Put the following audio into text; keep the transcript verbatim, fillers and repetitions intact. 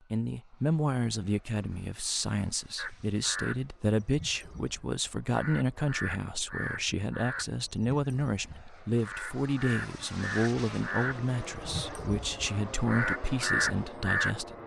In the Memoirs of the Academy of Sciences, it is stated that a bitch which was forgotten in a country house where she had access to no other nourishment lived forty days on the wool of an old mattress, which she had torn to pieces and digested.